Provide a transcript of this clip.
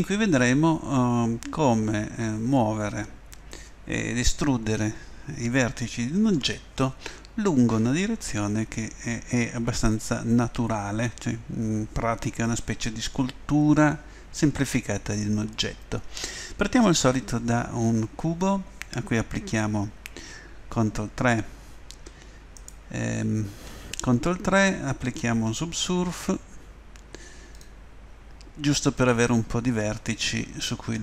Qui vedremo come muovere ed estrudere i vertici di un oggetto lungo una direzione che è abbastanza naturale, cioè pratica una specie di scultura semplificata di un oggetto. Partiamo al solito da un cubo a cui applichiamo CTRL 3, CTRL 3, applichiamo un subsurf giusto per avere un po' di vertici su cui